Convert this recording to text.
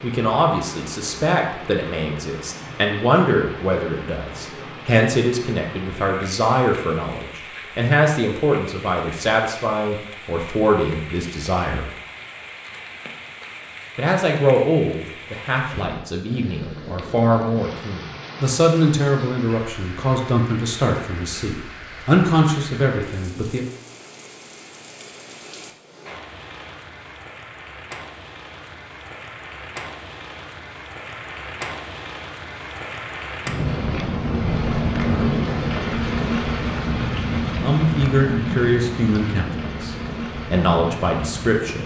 We can obviously suspect that it may exist and wonder whether it does. Hence, it is connected with our desire for knowledge and has the importance of either satisfying or thwarting this desire. But as I grow old, the half-lights of evening are far more keen. The sudden and terrible interruption caused Duncan to start from his seat, unconscious of everything but the eager and curious human countenance, and knowledge by description